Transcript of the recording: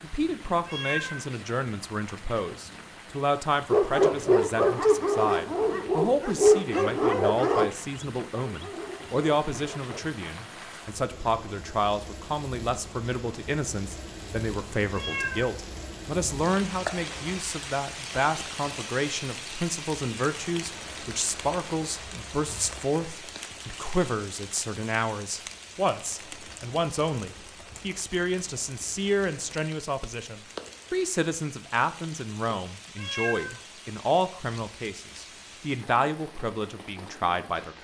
Repeated proclamations and adjournments were interposed, to allow time for prejudice and resentment to subside. The whole proceeding might be annulled by a seasonable omen, or the opposition of a tribune, and such popular trials were commonly less formidable to innocence than they were favorable to guilt. Let us learn how to make use of that vast conflagration of principles and virtues which sparkles, bursts forth, and quivers at certain hours. Once, and once only, he experienced a sincere and strenuous opposition. Free citizens of Athens and Rome enjoyed, in all criminal cases, the invaluable privilege of being tried by their